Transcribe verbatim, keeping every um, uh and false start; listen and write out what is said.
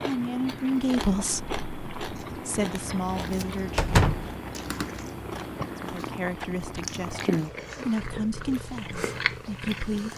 Onion at Green Gables, said the small visitor child with a characteristic gesture. And I've come to confess, if you please.